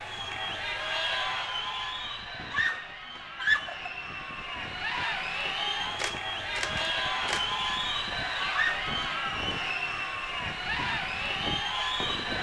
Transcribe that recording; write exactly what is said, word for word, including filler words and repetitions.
(no speech)